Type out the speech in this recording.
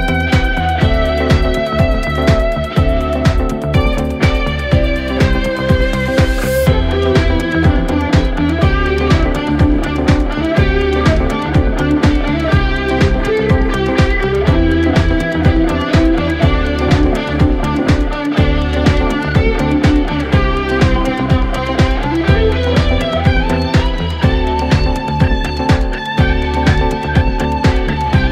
(no speech)